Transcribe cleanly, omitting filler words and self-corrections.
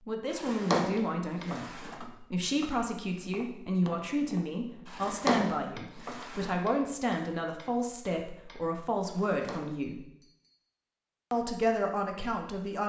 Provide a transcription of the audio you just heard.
What this woman will do, I don't know. If she prosecutes you, and you are true to me, I'll stand by you. But I won't stand another false step or a false word from you. Altogether on account of the